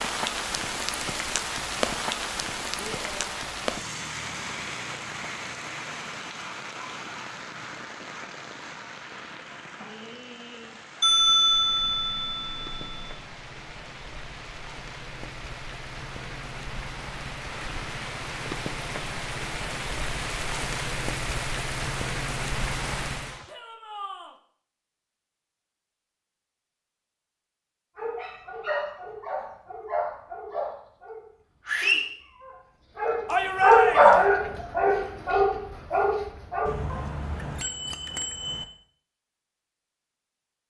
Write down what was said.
(no speech)